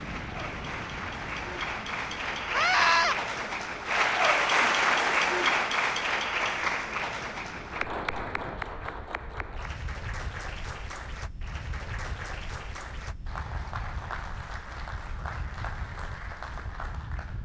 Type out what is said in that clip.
(no speech)